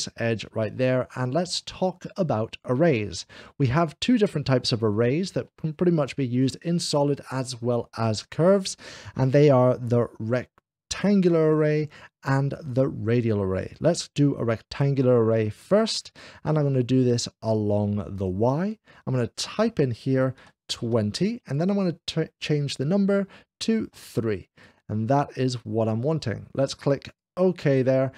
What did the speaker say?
edge right there, and let's talk about arrays. We have two different types of arrays that can pretty much be used in solid as well as curves, and they are the rectangular array and the radial array. Let's do a rectangular array first, and I'm going to do this along the Y. I'm going to type in here 20, and then I'm going to change the number to 3, and that is what I'm wanting. Let's click OK there,